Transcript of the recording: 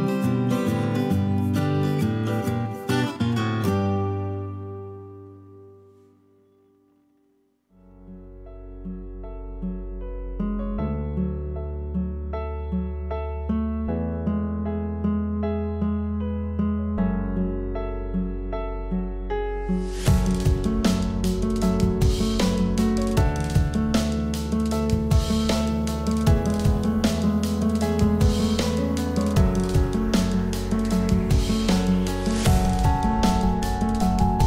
(no speech)